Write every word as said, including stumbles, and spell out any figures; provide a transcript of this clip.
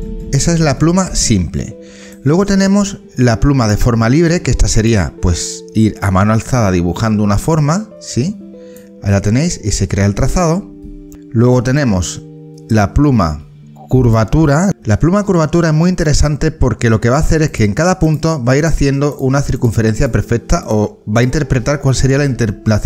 Esa es la pluma simple. Luego tenemos la pluma de forma libre, que esta sería pues ir a mano alzada dibujando una forma, ¿sí? Ahí la tenéis y se crea el trazado. Luego tenemos la pluma curvatura. La pluma curvatura es muy interesante porque lo que va a hacer es que en cada punto va a ir haciendo una circunferencia perfecta o va a interpretar cuál sería la, inter la